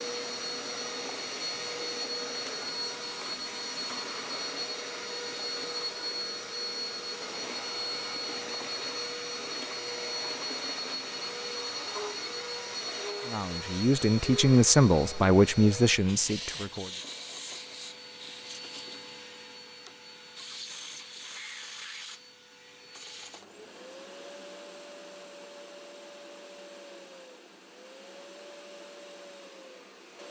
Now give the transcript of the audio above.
Technology used in teaching the symbols by which musicians seek to record.